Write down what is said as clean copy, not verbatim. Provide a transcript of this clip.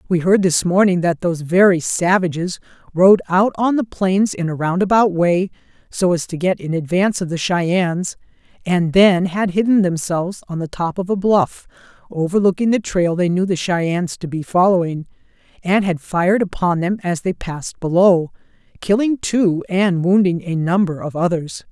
We heard this morning that those very savages rode out on the plains in a roundabout way so as to get in advance of the Cheyennes, and then had hidden themselves on the top of a bluff overlooking the trail they knew the Cheyennes to be following, and had fired upon them as they passed below, killing 2 and wounding a number of others.